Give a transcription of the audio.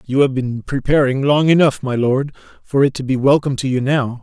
You have been preparing long enough, my lord, for it to be welcome to you now.